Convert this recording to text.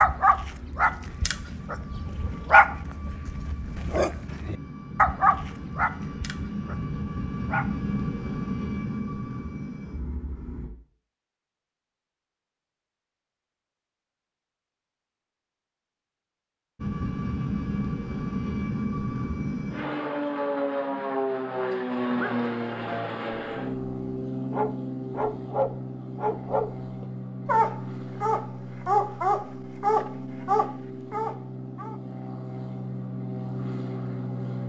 (no speech)